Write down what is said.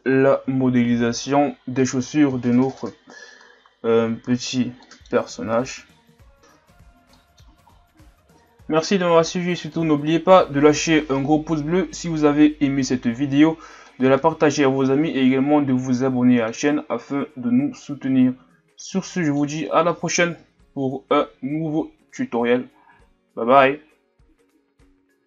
la modélisation des chaussures de notre petit personnage. Merci de m'avoir suivi. Surtout n'oubliez pas de lâcher un gros pouce bleu si vous avez aimé cette vidéo, de la partager à vos amis et également de vous abonner à la chaîne afin de nous soutenir. Sur ce, je vous dis à la prochaine pour un nouveau tutoriel. Bye bye.